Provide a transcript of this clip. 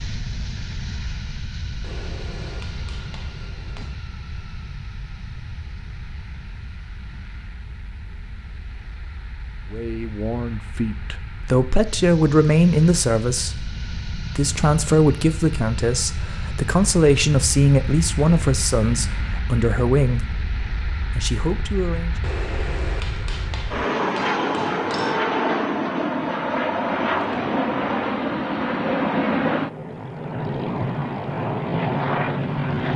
Way-worn feet. Though Petya would remain in the service, this transfer would give the Countess the consolation of seeing at least one of her sons under her wing, and she hoped to arrange...